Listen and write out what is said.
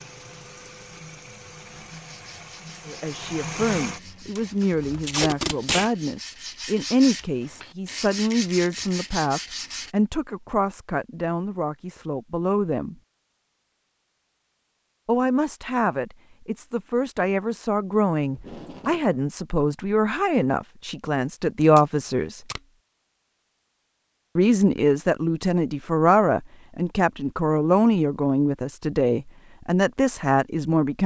As she affirmed, it was merely his natural badness. In any case, he suddenly veered from the path and took a cross cut down the rocky slope below them. "Oh, I must have it. It's the first I ever saw growing. I hadn't supposed we were high enough." She glanced at the officers. "The reason is that Lieutenant di Ferara and Captain Coroloni are going with us to day, and that this hat is more becoming